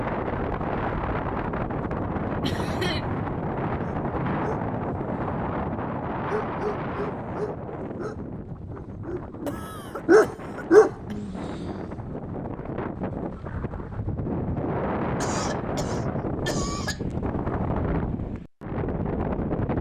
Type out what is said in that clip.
(no speech)